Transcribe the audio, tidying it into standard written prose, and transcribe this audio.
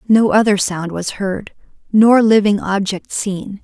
No other sound was heard, nor living object seen.